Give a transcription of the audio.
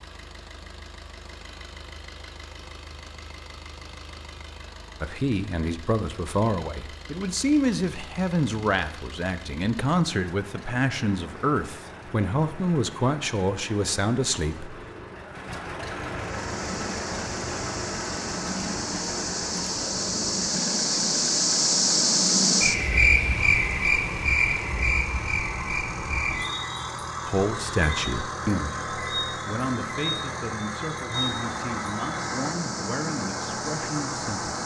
If he and his brothers were far away, it would seem as if heaven's wrath was acting in concert with the passions of earth. When Hoffmann was quite sure she was sound asleep, whole statue. When on the face of the encircled him he sees not one wearing an expression of sympathy.